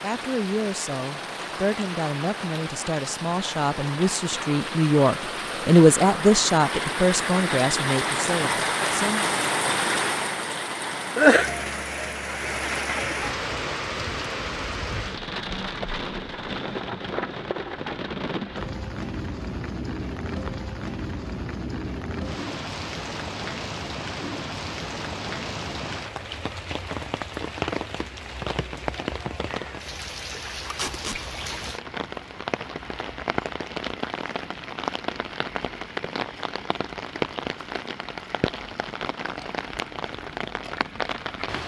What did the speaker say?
After a year or so, Bergman got enough money to start a small shop in Wooster Street, New York, and it was at this shop that the first phonographs were made for sale.